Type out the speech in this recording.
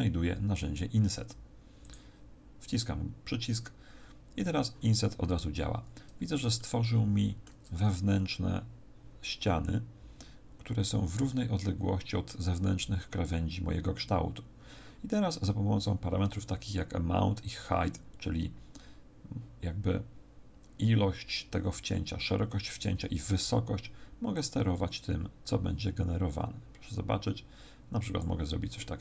znajduję narzędzie Inset. Wciskam przycisk i teraz Inset od razu działa. Widzę, że stworzył mi wewnętrzne ściany, które są w równej odległości od zewnętrznych krawędzi mojego kształtu. I teraz za pomocą parametrów takich jak amount i height, czyli jakby ilość tego wcięcia, szerokość wcięcia i wysokość, mogę sterować tym, co będzie generowane. Proszę zobaczyć, na przykład mogę zrobić coś takiego.